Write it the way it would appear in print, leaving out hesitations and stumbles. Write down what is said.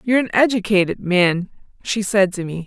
"You're an educated man," she said to me.